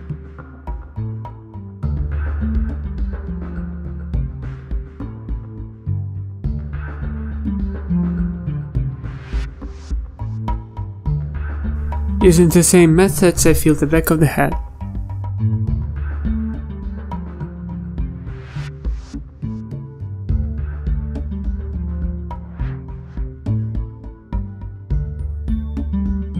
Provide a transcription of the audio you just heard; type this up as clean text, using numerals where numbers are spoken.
Using the same methods, I fill the back of the head.